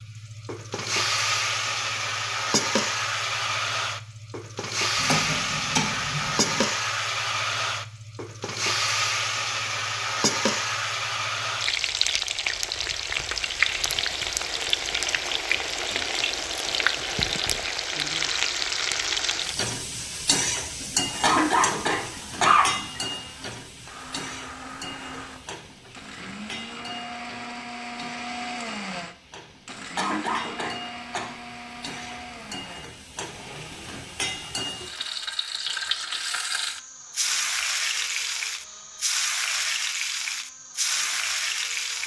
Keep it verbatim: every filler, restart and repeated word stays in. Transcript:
(no speech)